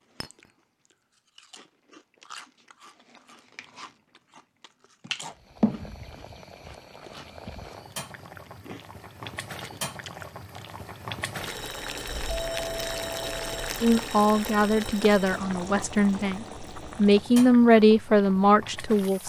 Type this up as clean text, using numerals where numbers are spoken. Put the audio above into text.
All gathered together on the western bank, making them ready for the march to Wolf